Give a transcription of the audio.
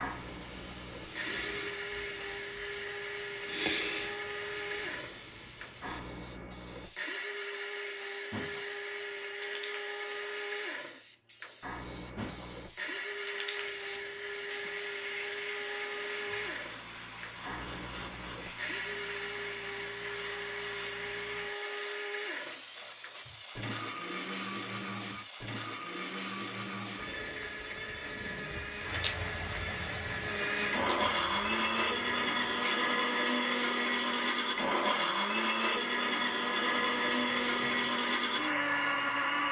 (no speech)